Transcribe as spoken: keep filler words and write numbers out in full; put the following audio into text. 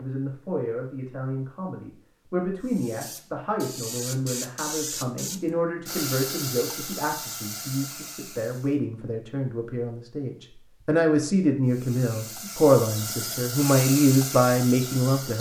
was in the foyer of the Italian Comedy, where between the acts, the highest noblemen were in the habit of coming in order to converse and joke with the actresses who used to sit there waiting for their turn to appear on the stage. And I was seated near Camille, Coraline's sister, whom I amused by making love to her.